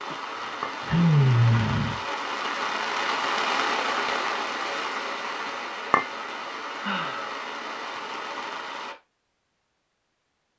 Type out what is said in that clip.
(no speech)